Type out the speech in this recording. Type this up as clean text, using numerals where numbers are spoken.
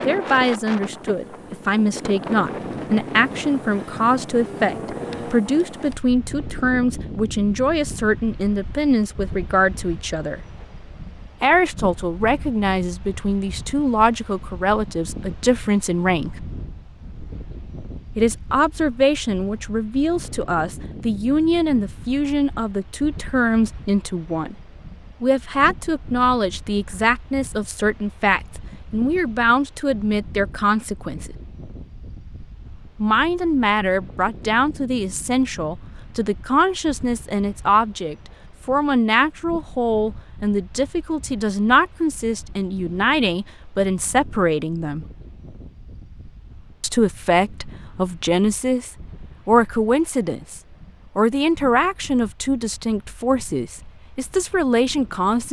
Thereby is understood, if I mistake not, an action from cause to effect, produced between two terms which enjoy a certain independence with regard to each other. Aristotle recognizes between these two logical correlatives a difference in rank. It is observation which reveals to us the union and the fusion of the two terms into one. We have had to acknowledge the exactness of certain facts, and we are bound to admit their consequences. Mind and matter, brought down to the essential, to the consciousness and its object, form a natural whole, and the difficulty does not consist in uniting, but in separating them. To effect of genesis, or a coincidence, or the interaction of two distinct forces, is this relation constant?